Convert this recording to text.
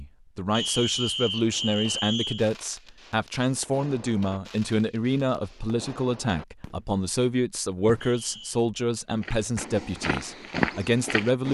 The Right Socialist Revolutionaries and the Cadets have transformed the Duma into an arena of political attack upon the Soviets of workers, soldiers and peasants' deputies against the revolution.